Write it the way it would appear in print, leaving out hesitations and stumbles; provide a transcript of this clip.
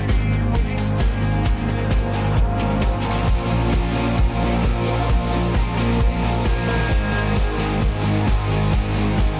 (no speech)